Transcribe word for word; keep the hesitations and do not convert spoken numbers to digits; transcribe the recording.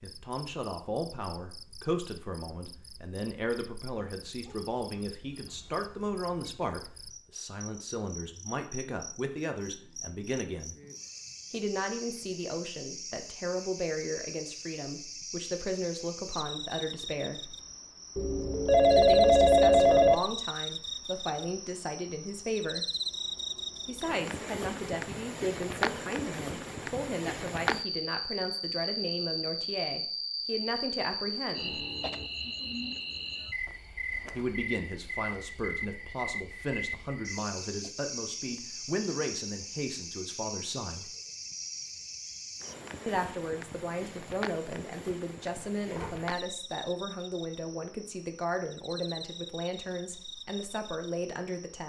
If Tom shut off all power, coasted for a moment, and then ere the propeller had ceased revolving, if he could start the motor on the spark, the silent cylinders might pick up with the others and begin again. He did not even see the ocean, that terrible barrier against freedom, which the prisoners look upon with utter despair. The thing was discussed for a long time, but finally decided in his favor. Besides, had not the deputy, who had been so kind to him, told him that provided he did not pronounce the dreaded name of Noirtier, he had nothing to apprehend. He would begin his final spurt, and if possible finish the hundred miles at his utmost speed, win the race, and then hasten to his father's side. And afterwards, the blinds were thrown open, and through the jessamine and clematis that overhung the window, one could see the garden ornamented with lanterns, and the supper laid under the tent.